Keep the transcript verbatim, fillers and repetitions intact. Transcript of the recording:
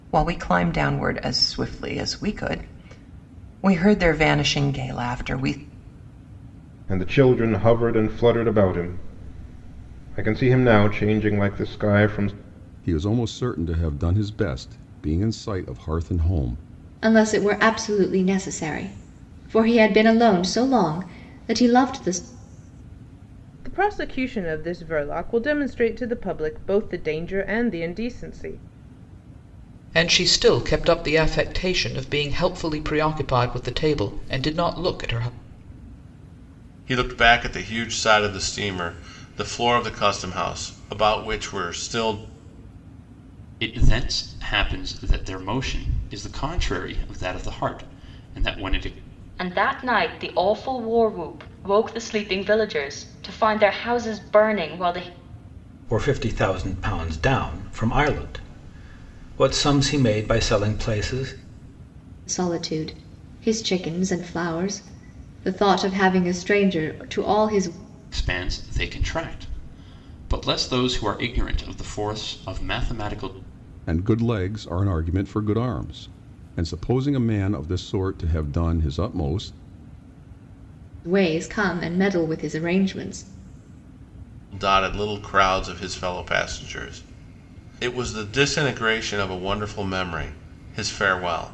While we climbed downward as swiftly as we could, we heard their vanishing gay laughter. We And the children hovered and fluttered about him. I can see him now, changing like the sky from... He was almost certain to have done his best, being in sight of hearth and home. Unless it were absolutely necessary, for he had been alone so long that he loved this. The prosecution of this Verloc will demonstrate to the public both the danger and the indecency. And she still kept up the affectation of being helpfully preoccupied with the table, and did not look at her husband. He looked back at the huge side of the steamer, the floor of the custom house, about which were still... It thence happens that their motion is the contrary of that of the heart, and that when it... And that night the awful war whoop woke the sleeping villagers, to find their houses burning while they... Or fifty thousand pounds down from Ireland. What sums he made by selling places? Solitude, his chickens and flowers, the thought of having a stranger to all his... Expands they contract. But lest those who are ignorant of the force of mathematical... And good legs are an argument for good arms. And supposing a man of this sort to have done his utmost... Ways come and meddle with his arrangements. Dotted little crowds of his fellow passengers. It was the disintegration of a wonderful memory, his farewell.